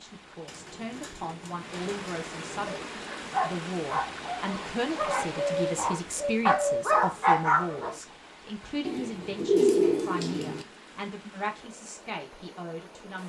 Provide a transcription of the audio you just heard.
Reports turned upon one all-engrossing subject, the war, and the Colonel proceeded to give us his experiences of former wars, including his adventures in the Crimea and the miraculous escape he owed to an